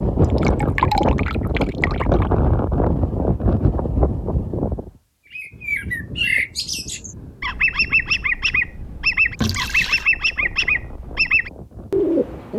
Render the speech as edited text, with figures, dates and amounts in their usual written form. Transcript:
(no speech)